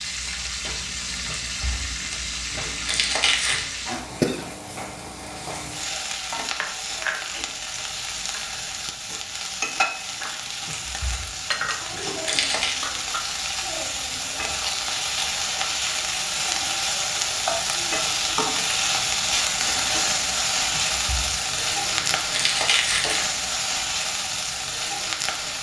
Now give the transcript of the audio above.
(no speech)